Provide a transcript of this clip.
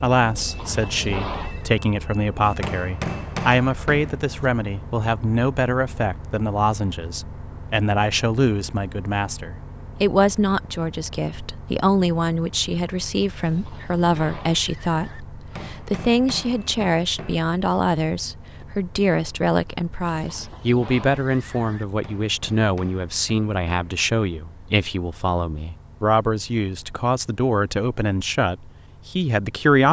"Alas," said she, taking it from the apothecary, "I am afraid that this remedy will have no better effect than the lozenges, and that I shall lose my good master." It was not George's gift, the only one which she had received from her lover, as she thought. The thing she had cherished beyond all others, her dearest relic and prize. "You will be better informed of what you wish to know when you have seen what I have to show you, if you will follow me." Robbers used to cause the door to open and shut. He had the curiosity